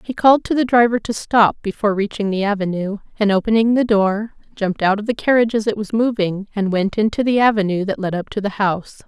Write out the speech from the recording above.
He called to the driver to stop before reaching the avenue, and opening the door, jumped out of the carriage as it was moving, and went into the avenue that led up to the house.